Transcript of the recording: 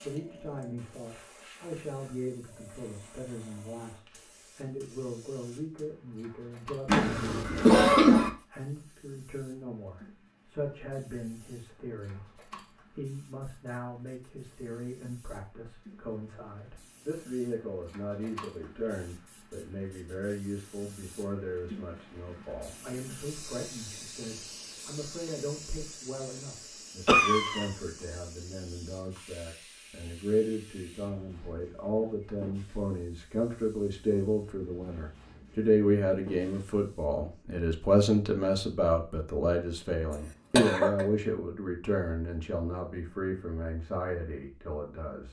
But each time he thought, I shall be able to control it better than glass, and it will grow weaker and weaker until it and to return no more. Such had been his theory. He must now make his theory and practice coincide. This vehicle is not easily turned, but may be very useful before there is much snowfall. I am so frightened, she said. I'm afraid I don't pitch well enough. It's a great comfort to have the men and dogs back, and a greater to contemplate all the 10 ponies comfortably stabled for the winter. Today we had a game of football. It is pleasant to mess about, but the light is failing. I wish it would return and shall not be free from anxiety till it does.